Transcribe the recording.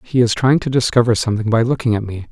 He is trying to discover something by looking at me.